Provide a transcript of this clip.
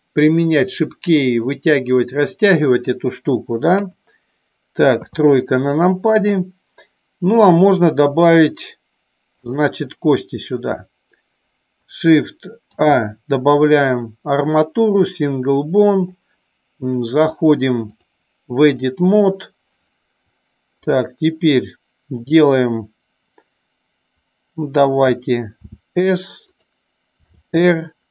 применять шипки и вытягивать, растягивать эту штуку, да. Так, 3 на нампаде. Ну, а можно добавить, значит, кости сюда. Shift-A, добавляем арматуру, Single Bond. Заходим в Edit Mode. Так, теперь делаем, давайте S, R,